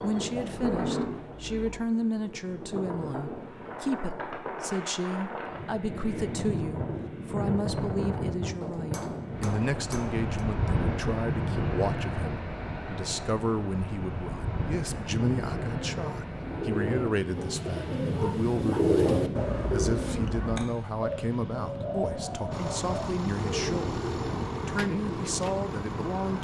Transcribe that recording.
When she had finished, she returned the miniature to Imola. "Keep it," said she. "I bequeath it to you, for I must believe it is your right." In the next engagement, they would try to keep watch of him and discover when he would run. "Yes, Jiminy, I got shot." He reiterated this fact in a bewildered way, as if he did not know how it came about. A voice talking softly near his shoulder. Turning, he saw that it belonged